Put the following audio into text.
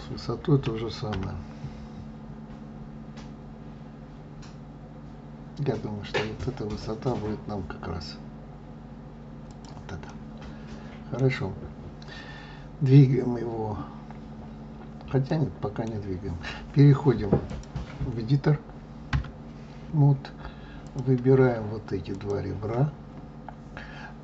С высотой то же самое. Я думаю, что вот эта высота будет нам как раз. Вот это. Хорошо. Двигаем его. Хотя нет, пока не двигаем. Переходим в эдитор. Вот. Выбираем вот эти два ребра.